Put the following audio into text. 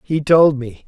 He told me,